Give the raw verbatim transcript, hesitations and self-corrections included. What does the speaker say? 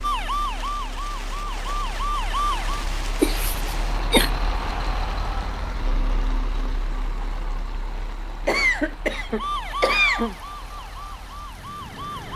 (no speech)